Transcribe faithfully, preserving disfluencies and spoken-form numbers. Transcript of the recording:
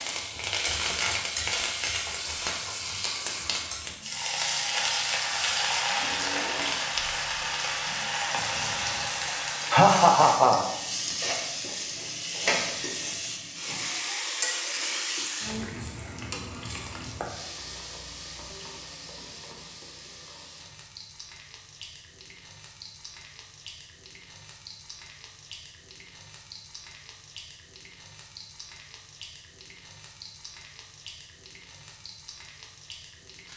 Ha ha ha ha.